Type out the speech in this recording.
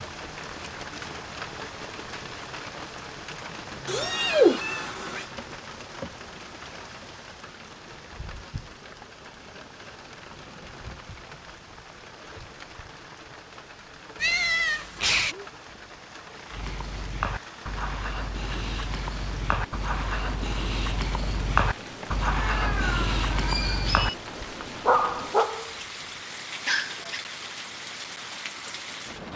(no speech)